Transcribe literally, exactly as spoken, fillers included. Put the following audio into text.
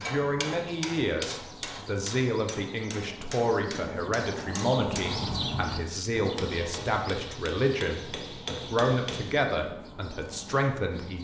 During many years, the zeal of the English Tory for hereditary monarchy and his zeal for the established religion had grown up together and had strengthened each